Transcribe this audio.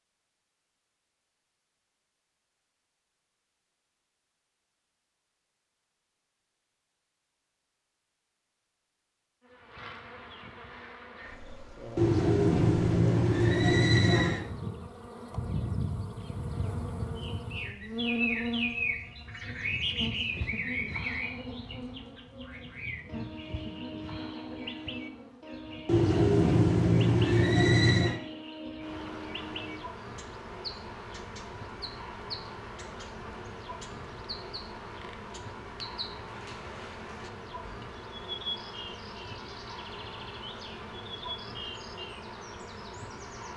(no speech)